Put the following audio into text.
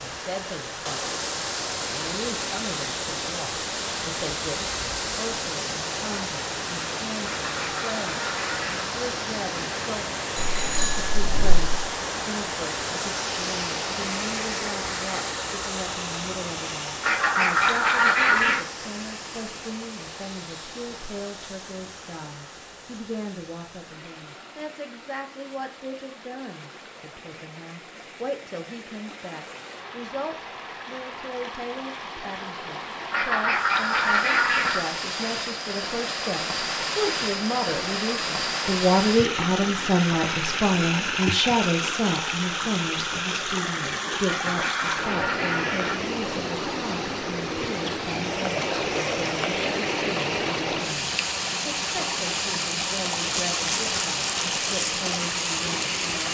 7. Release some of it as well. As they get closer and stronger and cancer and flare. Break that and start to become cancer as it's growing. You can move the black rot sticking up in the middle of it all. Now sharpen the blue, the center, questioning in front of the pure pale turquoise sky. He began to walk up and down. That's exactly what Dick has done, said Torpenhow. Wait till he comes back. Result, military payroll to Paddington. Plus, some travel to Josh's nurses for the first step, which was moderately decent. The watery autumn sunlight was falling, and shadows sat in the corners of the studio. Dick watched the spots where he heard the use of the saw between the tools come together, as the rest of the studio grew quiet. Especially Susan's rolling breath and whistle. Dick pointed to the young fellow.